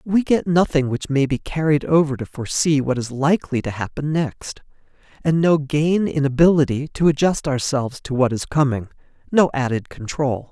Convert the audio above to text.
We get nothing which may be carried over to foresee what is likely to happen next, and no gain in ability to adjust ourselves to what is coming, no added control.